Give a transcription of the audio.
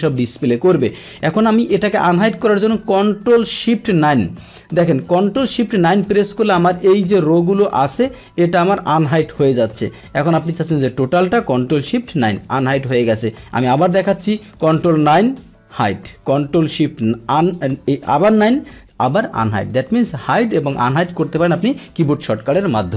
সব ডিসপ্লে করবে। এখন আমি এটাকে আনহাইড করার জন্য Ctrl+Shift+9 দেখেন Ctrl+Shift+9 প্রেস করলে আমার এই যে রোগুলো আছে এটা আমার আনহাইড হয়ে যাচ্ছে। এখন আপনি চাচ্ছেন যে টোটালটা Ctrl+Shift+9 আনহাইড হয়ে গেছে। আমি আবার দেখাচ্ছি Ctrl+9 হাইড, Ctrl+Shift আবার 9 আবার আনহাইড। দ্যাট মিনস হাইড এবং আনহাইড করতে পারেন আপনি কিবোর্ড শর্টকাটের মাধ্যমে।